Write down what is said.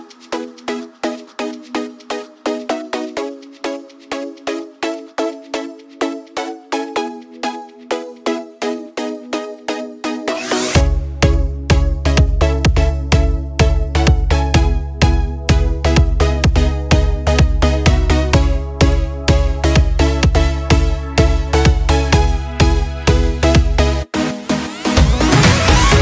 (no speech)